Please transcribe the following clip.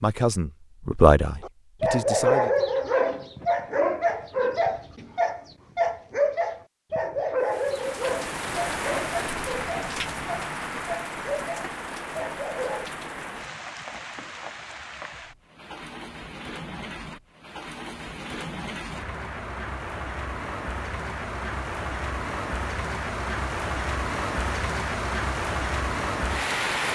"My cousin," replied I. "It is decided."